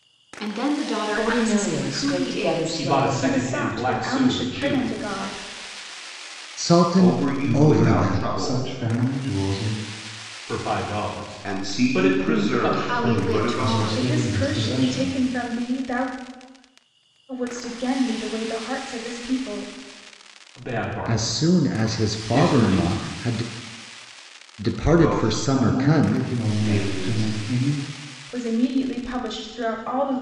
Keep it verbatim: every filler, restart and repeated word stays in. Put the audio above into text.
And then the daughter asks him who he is. She bought a second-hand black suit. Sultan overvalued such family jewels for five dollars, and see but it preserved. But how he lived if this curse should be taken from me, thou wouldst again lead away the hearts of this people. A bad heart. As soon as his father-in-law had de departed for Samarkand, was immediately published throughout all the